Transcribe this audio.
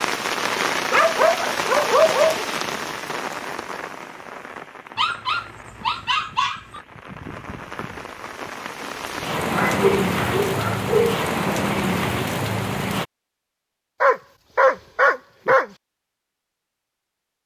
(no speech)